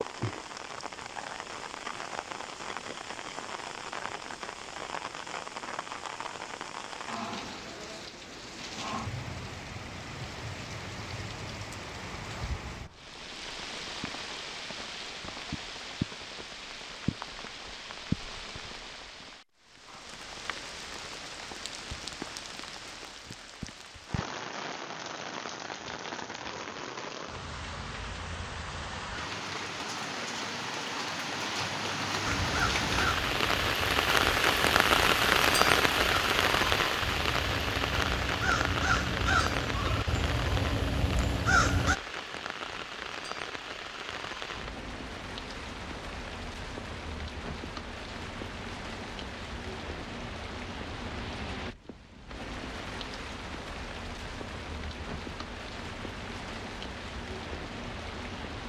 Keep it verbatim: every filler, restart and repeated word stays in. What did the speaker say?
(no speech)